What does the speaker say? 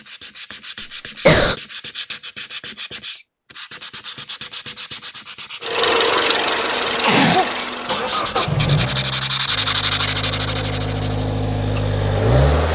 (no speech)